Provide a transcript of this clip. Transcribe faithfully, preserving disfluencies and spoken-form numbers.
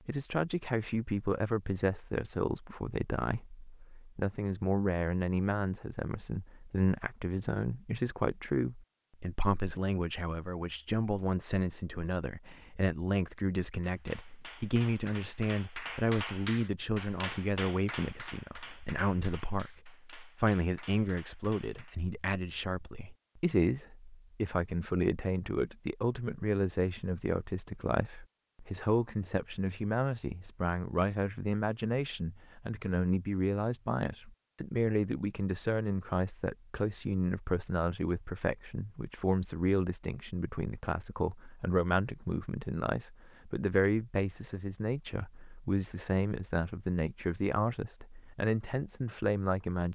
It is tragic how few people ever possess their souls before they die. Nothing is more rare in any man, says Emerson, than an act of his own. It is quite true. In pompous language, however, which jumbled one sentence into another, and at length grew disconnected, he gave me to understand that I was to lead the children altogether away from the casino, and out into the park. Finally his anger exploded, and he added sharply, "It is, if I can fully attain to it, the ultimate realization of the artistic life. His whole conception of humanity sprang right out of the imagination, and can only be realized by it. Is it merely that we can discern in Christ that close union of personality with perfection, which forms the real distinction between the classical and romantic movement in life, but the very basis of his nature was the same as that of the nature of the artist, an intense and flame-like imagination,